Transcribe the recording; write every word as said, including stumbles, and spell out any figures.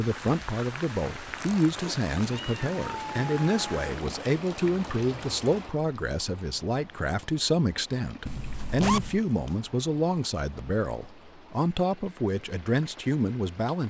the front part of the boat. He used his hands as propellers, and in this way was able to improve the slow progress of his light craft to some extent, and in a few moments was alongside the barrel, on top of which a drenched human was balancing.